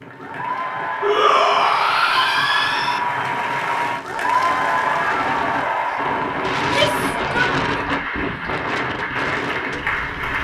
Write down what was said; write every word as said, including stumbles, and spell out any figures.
(no speech)